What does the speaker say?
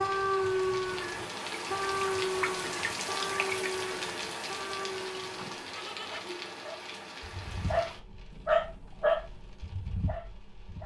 (no speech)